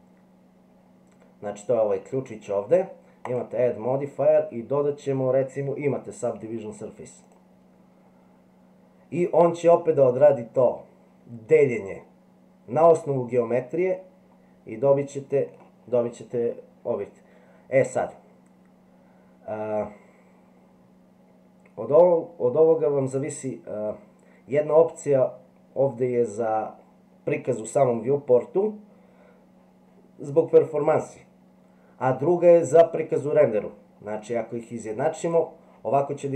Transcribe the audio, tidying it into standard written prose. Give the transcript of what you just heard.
Znači to je ovaj ključić ovde. Imate add modifier i dodat ćemo, recimo, imate subdivision surface. I on će opet da odradi to deljenje na osnovu geometrije i dobit ćete objekt. Sad, od ovoga vam zavisi jedna opcija, ovde je za prikaz u samom viewportu zbog performansi, a druga je za prikaz u renderu. Znači, ako ih izjednačimo, ovako će